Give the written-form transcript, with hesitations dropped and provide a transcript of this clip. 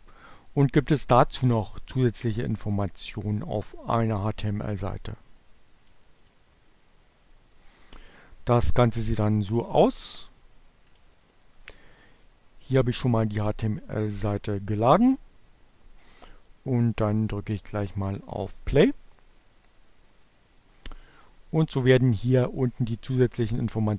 Und gibt es dazu noch zusätzliche Informationen auf einer HTML-Seite. Das Ganze sieht dann so aus. Hier habe ich schon mal die HTML-Seite geladen. Und dann drücke ich gleich mal auf Play. Und so werden hier unten die zusätzlichen Informationen